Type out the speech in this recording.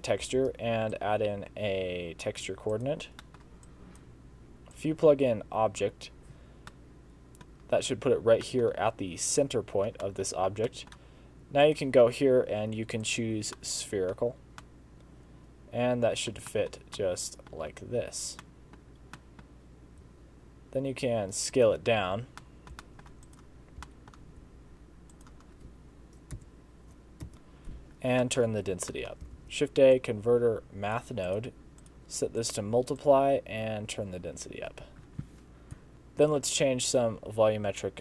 texture and add in a texture coordinate. If you plug in object, that should put it right here at the center point of this object. Now you can go here and you can choose spherical, and that should fit just like this. Then you can scale it down. And turn the density up. Shift-A, converter, math node, set this to multiply and turn the density up. Then let's change some volumetric